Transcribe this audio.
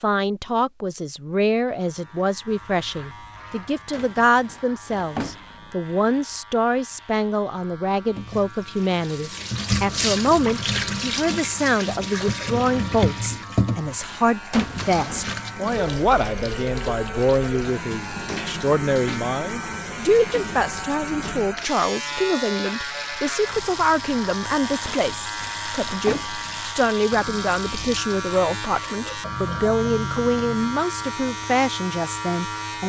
Fine talk was as rare as it was refreshing, the gift of the gods themselves, the one starry spangle on the ragged cloak of humanity. After a moment, he heard the sound of the withdrawing bolts, and his heart beat fast. Why and what? I began by boring you with his extraordinary mind. Do you confess to having told Charles, King of England, the secrets of our kingdom and this place? said the Duke, sternly rapping down the petition with a roll of parchment. Were billing and cooing in most approved fashion just then,